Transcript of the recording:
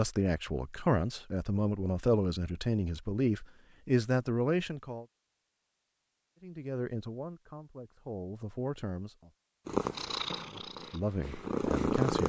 thus the actual occurrence, at the moment when Othello is entertaining his belief, is that the relation called fitting together into one complex whole the four terms loving and Cassio.